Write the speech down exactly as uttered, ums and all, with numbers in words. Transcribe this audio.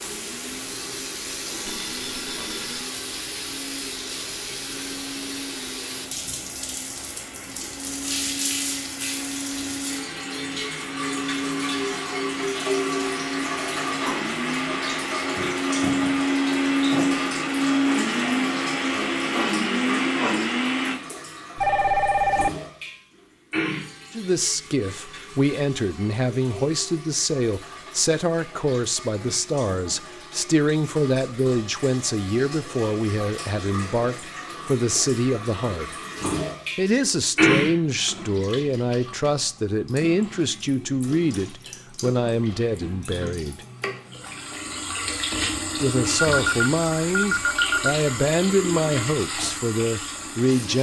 The skiff we entered, and having hoisted the sail, set our course by the stars, steering for that village whence a year before we had, had embarked for the City of the Heart. It is a strange story, and I trust that it may interest you to read it when I am dead and buried. With a sorrowful mind, I abandoned my hopes for the regeneration